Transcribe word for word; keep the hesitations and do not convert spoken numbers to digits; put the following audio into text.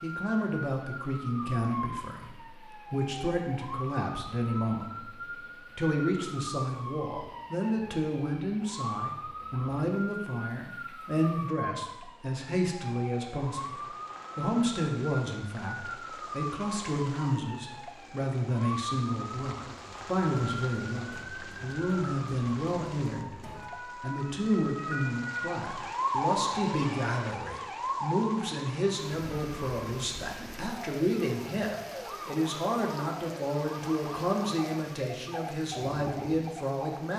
He clambered about the creaking canopy frame, which threatened to collapse at any moment, till he reached the side wall. Then the two went inside, enlivened the fire, and dressed as hastily as possible. The homestead was, in fact, a cluster of houses rather than a single dwelling. Fire was very low. The room had been well aired, and the two were thinly clad. Lusty beguilery moves in his nimble prose that, after reading him, it is hard not to fall into a clumsy imitation of his lively and frolic manner.